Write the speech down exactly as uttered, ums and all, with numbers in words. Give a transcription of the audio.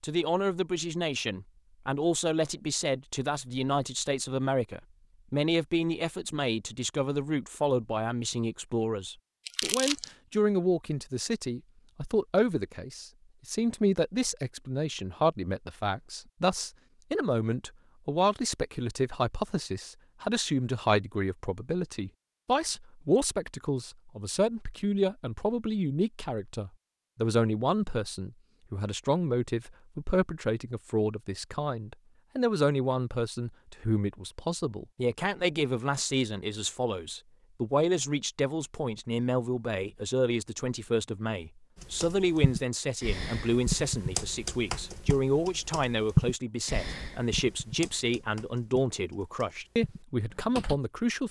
to the honour of the British nation, and also let it be said to that of the United States of America, many have been the efforts made to discover the route followed by our missing explorers. But when, during a walk into the city, I thought over the case, it seemed to me that this explanation hardly met the facts. Thus, in a moment, a wildly speculative hypothesis had assumed a high degree of probability. Weiss wore spectacles of a certain peculiar and probably unique character. There was only one person who had a strong motive for perpetrating a fraud of this kind, and there was only one person to whom it was possible. The account they give of last season is as follows. The whalers reached Devil's Point near Melville Bay as early as the twenty-first of May. Southerly winds then set in and blew incessantly for six weeks, during all which time they were closely beset, and the ships Gypsy and Undaunted were crushed. Here we had come upon the crucial